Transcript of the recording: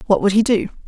what would he do?